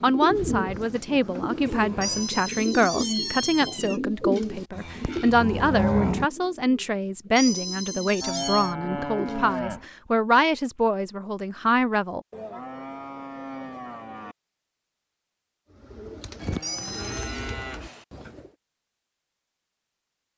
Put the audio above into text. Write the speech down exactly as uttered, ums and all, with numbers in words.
On one side was a table occupied by some chattering girls, cutting up silk and gold paper, and on the other were trestles and trays bending under the weight of brawn and cold pies, where riotous boys were holding high revel.